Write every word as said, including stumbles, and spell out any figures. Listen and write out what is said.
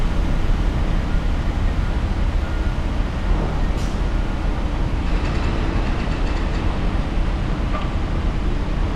(no speech)